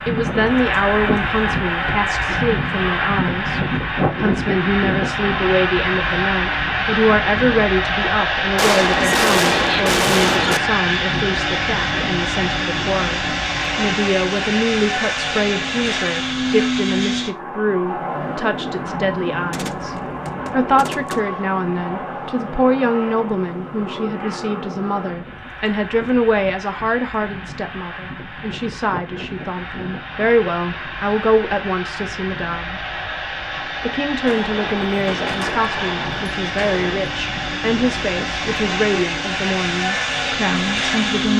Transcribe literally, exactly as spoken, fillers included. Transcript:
It was then the hour when huntsmen cast sleep from their eyes, huntsmen who never sleep away the end of the night, but who are ever ready to be up and away with their hounds before the gleam of the sun or face the track and the scent of the quarry. Medea, with a newly cut spray of teaser, dipped in the mystic brew, touched its deadly eyes. Her thoughts recurred now and then to the poor young nobleman whom she had received as a mother, and had driven away as a hard-hearted stepmother, and she sighed as she thought of him. Very well, I will go at once to see Madame. The king turned to look in the mirrors at his costume, which was very rich, and his face, which was radiant as the morning. Crown, and